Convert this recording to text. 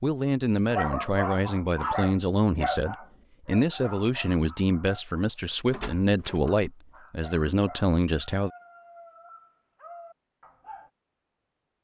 "We'll land in the meadow and try rising by the plains alone," he said. In this evolution it was deemed best for Mr. Swift and Ned to alight, as there was no telling just how